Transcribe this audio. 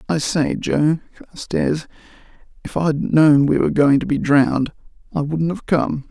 I say, Joe, upstairs, if I'd known we were going to be drowned, I wouldn't have come.